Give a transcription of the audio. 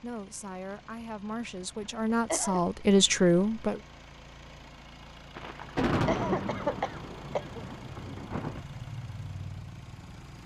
No, sire, I have marshes which are not salt, it is true, but...